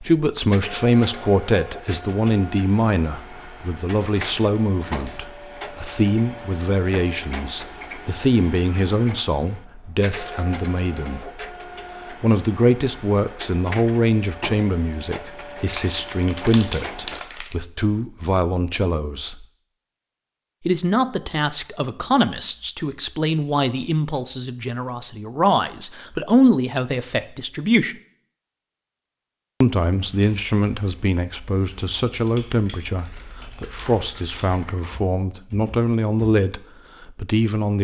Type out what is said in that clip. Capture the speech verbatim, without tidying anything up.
Schubert's most famous quartet is the one in D minor, with the lovely slow movement, a theme with variations, the theme being his own song, Death and the Maiden. One of the greatest works in the whole range of chamber music is his string quintet, with two violoncellos. It is not the task of economists to explain why the impulses of generosity arise, but only how they affect distribution. Sometimes the instrument has been exposed to such a low temperature that frost is found to have formed not only on the lid, but even on the